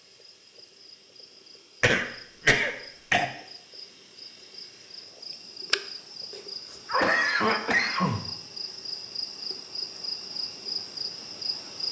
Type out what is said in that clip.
(no speech)